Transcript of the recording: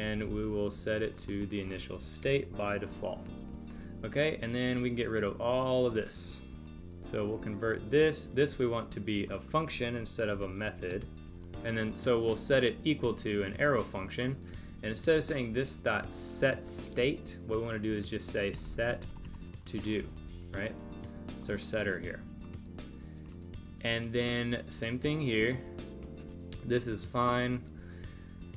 and we will set it to the initial state by default. Okay, and then we can get rid of all of this. So we'll convert this we want to be a function instead of a method. And then so we'll set it equal to an arrow function. And instead of saying this dot set state, what we want to do is just say set to do, right? It's our setter here. And then same thing here. This is fine.